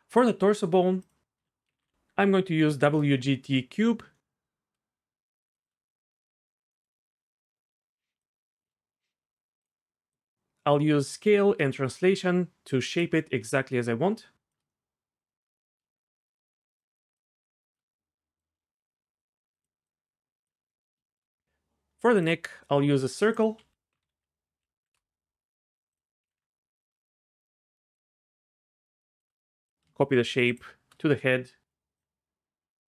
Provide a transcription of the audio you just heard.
For the torso bone, I'm going to use WGT Cube. I'll use scale and translation to shape it exactly as I want. For the neck, I'll use a circle. Copy the shape to the head.